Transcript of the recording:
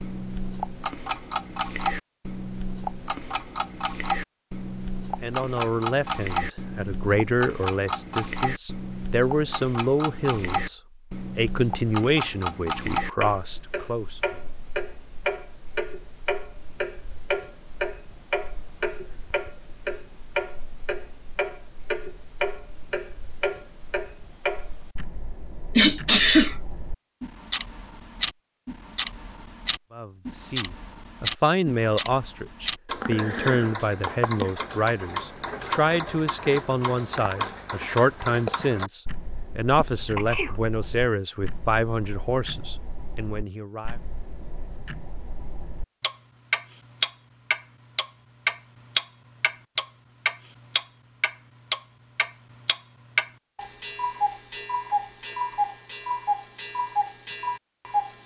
And on our left hand, at a greater or less distance, there were some low hills, a continuation of which we crossed close. Above the sea, a fine male ostrich, being turned by the headmost riders, tried to escape on one side. A short time since, an officer left Buenos Aires with 500 horses, and when he arrived...